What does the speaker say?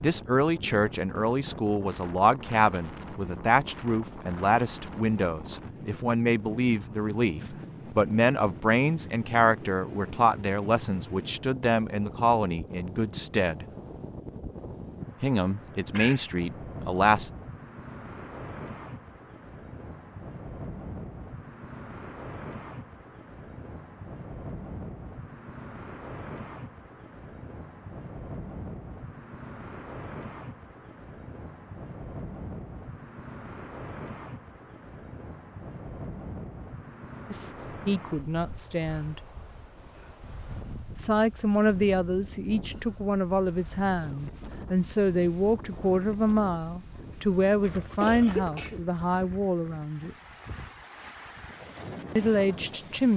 This early church and early school was a log cabin with a thatched roof and latticed windows, if one may believe the relief. But men of brains and character were taught there lessons which stood them in the colony in good stead. Hingham, its main street, alas, he could not stand. Sykes and one of the others each took one of Oliver's hands, and so they walked a quarter of a mile to where was a fine house with a high wall around it. Middle-aged chimney